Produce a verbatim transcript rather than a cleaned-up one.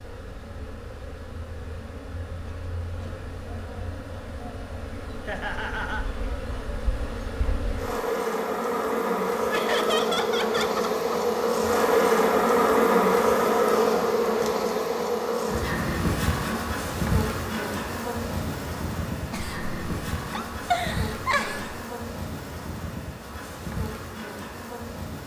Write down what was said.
(no speech)